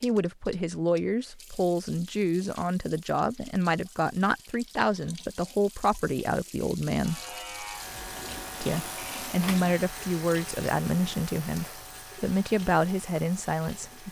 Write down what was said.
He would have put his lawyers, Poles, and Jews onto the job and might have got not 3,000, but the whole property out of the old man. Mitya, and he muttered a few words of admonition to him. But Mitya bowed his head in silence,